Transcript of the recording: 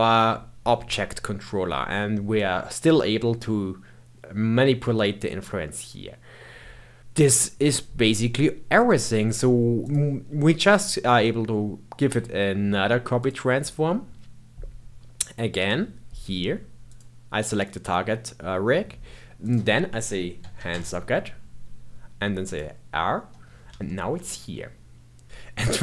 object controller, and we are still able to manipulate the influence here. This is basically everything. So we just are able to give it another copy transform. Again, here I select the target rig, and then I say hand socket, and then say R, and now it's here. And